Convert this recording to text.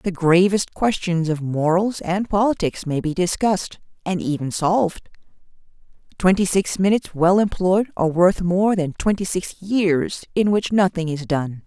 The gravest questions of morals and politics may be discussed, and even solved. 26 minutes well employed are worth more than 26 years in which nothing is done.